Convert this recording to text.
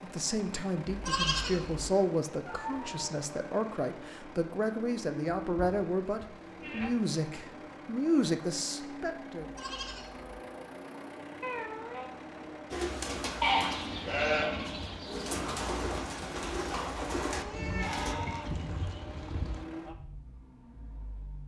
At the same time, deep within his fearful soul was the consciousness that Arkwright, the Gregories, and the operetta were but music. Music, the spectre.